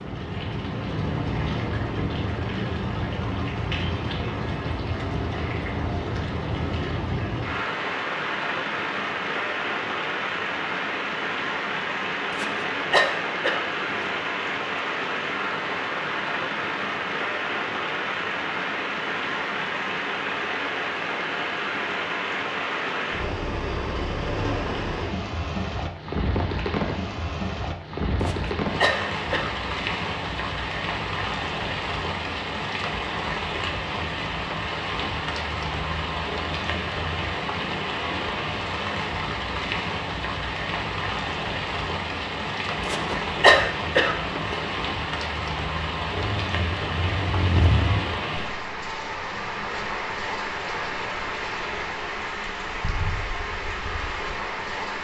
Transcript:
(no speech)